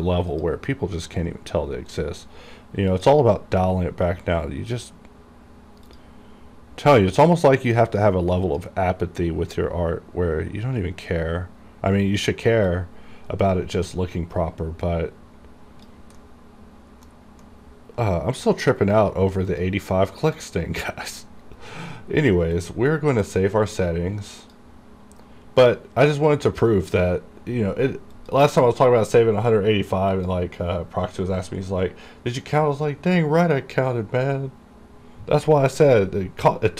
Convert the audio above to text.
level where people just can't even tell they exist. You know, it's all about dialing it back down. You just tell you, it's almost like you have to have a level of apathy with your art where you don't even care. I mean, you should care about it just looking proper, but I'm still tripping out over the 85 clicks thing, guys. Anyways, we're going to save our settings, but I just wanted to prove that, you know, last time I was talking about saving 185, and like Proxy was asking me, he's like, did you count? I was like, dang right I counted, man. That's why I said it